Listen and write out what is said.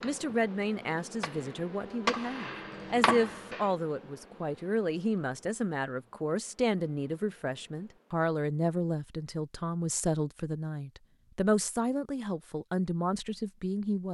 Mr. Redmain asked his visitor what he would have, as if, although it was quite early, he must, as a matter of course, stand in need of refreshment. Parlor never left until Tom was settled for the night. The most silently helpful, undemonstrative being he was,